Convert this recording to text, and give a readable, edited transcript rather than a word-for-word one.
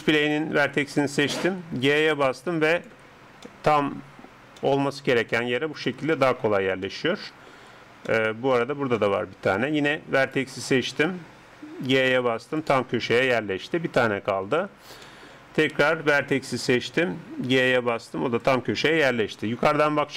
Plane'in vertex'ini seçtim. G'ye bastım ve tam olması gereken yere bu şekilde daha kolay yerleşiyor. Bu arada burada da var bir tane. Yine vertex'i seçtim. G'ye bastım. Tam köşeye yerleşti. Bir tane kaldı. Tekrar vertex'i seçtim. G'ye bastım. O da tam köşeye yerleşti. Yukarıdan bakacak